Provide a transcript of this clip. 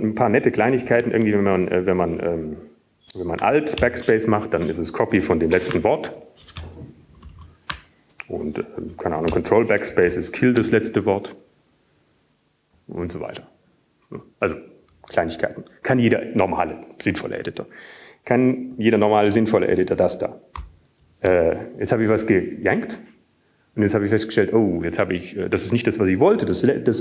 ein paar nette Kleinigkeiten. Irgendwie, wenn man Alt Backspace macht, dann ist es Copy von dem letzten Wort. Und, keine Ahnung, Control Backspace ist Kill das letzte Wort. Und so weiter. Also Kleinigkeiten. Kann jeder normale, sinnvolle Editor. Das da. Jetzt habe ich was gejankt. Und jetzt habe ich festgestellt, oh, das ist nicht das, was ich wollte. Das